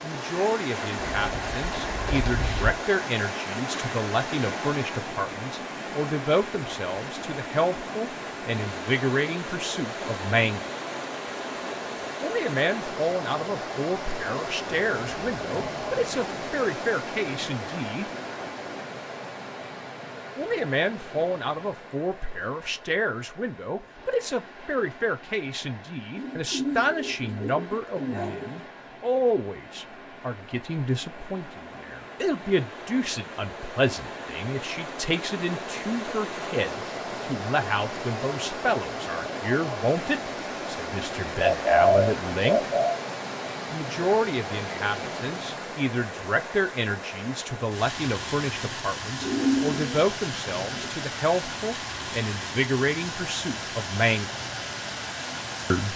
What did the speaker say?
The majority of the inhabitants either direct their energies to the letting of furnished apartments or devote themselves to the healthful and invigorating pursuit of mango. Only a man fallen out of a full pair of stairs window, but it's a very fair case indeed. Only a man fallen out of a 4-pair of stairs window, but it's a very fair case indeed. An astonishing number of men always are getting disappointed there. It'll be a deuced unpleasant thing if she takes it into her head to let out when those fellows are here, won't it? Said Mr. Ben Allen at length. The majority of the inhabitants either direct their energies to the letting of furnished apartments or devote themselves to the healthful and invigorating pursuit of mango.